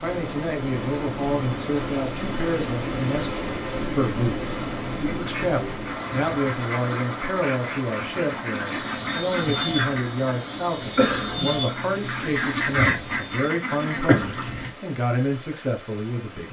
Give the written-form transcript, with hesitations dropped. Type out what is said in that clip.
Finally tonight we have overhauled and swapped out 2 pairs of Nez boots. Weeks travel. Now breaking water runs parallel to our ship and only a few hundred yards south of it. One of the hardest cases tonight, a very fine question, and got him in successfully with a big